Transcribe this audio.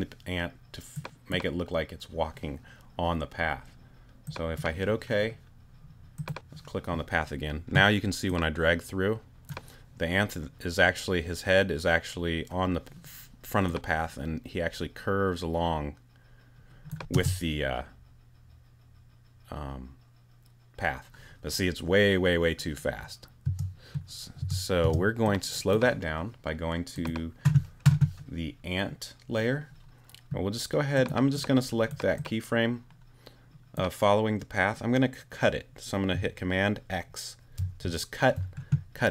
ant to make it look like it's walking on the path. So if I hit OK, let's click on the path again. Now you can see when I drag through, the ant is actually, his head is actually on the front of the path, and he actually curves along with the path. But see, it's way too fast. So we're going to slow that down by going to the ant layer. And we'll just go ahead, I'm just going to select that keyframe following the path. I'm going to cut it. So I'm going to hit Command X to just cut